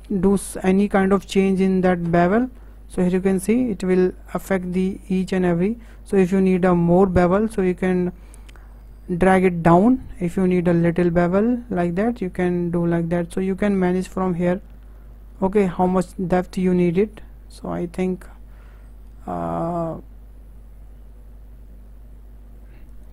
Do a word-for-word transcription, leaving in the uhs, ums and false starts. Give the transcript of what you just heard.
do any kind of change in that bevel. So here you can see it will affect the each and every. So if you need a more bevel, so you can drag it down. If you need a little bevel like that, you can do like that. So you can manage from here, okay, how much depth you need it. So I think uh,